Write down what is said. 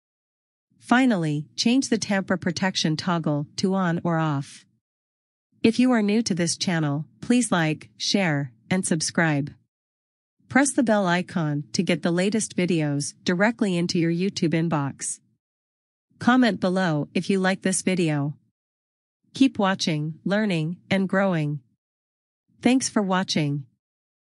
Finally, change the tamper protection toggle to on or off. If you are new to this channel, please like, share, and subscribe. Press the bell icon to get the latest videos directly into your YouTube inbox. Comment below if you like this video. Keep watching, learning, and growing. Thanks for watching.